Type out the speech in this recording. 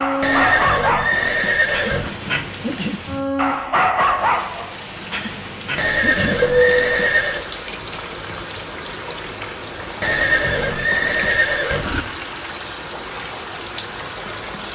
(no speech)